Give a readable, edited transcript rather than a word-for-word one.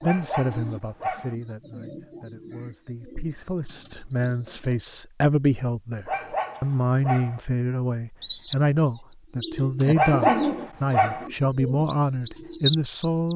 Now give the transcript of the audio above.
Men said of him about the city that night that it was the peacefulest man's face ever beheld there. And my name faded away, and I know that till they die, neither shall be more honored in the soul